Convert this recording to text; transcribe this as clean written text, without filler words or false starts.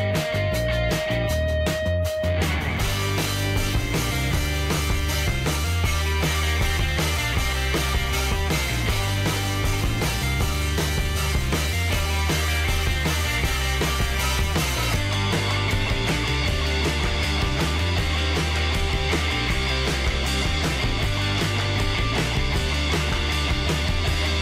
(no speech)